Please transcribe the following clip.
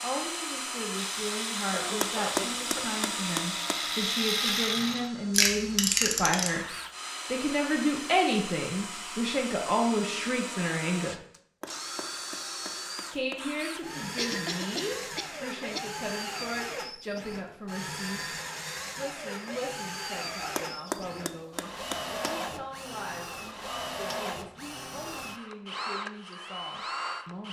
All he understood with feeling heart was that she was kind to him, that she had forgiven him and made him sit by her. They could never do anything. Ushenka almost shrieks in her anger. Came here to forgive me? Ushenka cut him short, jumping up from her seat. Listen, said Kavanaugh, bubbling over. He's all alive. He's only doing the kid needs us all.